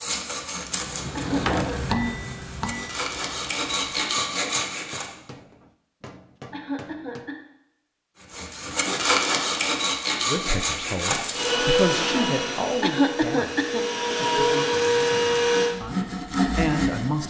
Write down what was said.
Woodpecker's hole because she had always died. And I must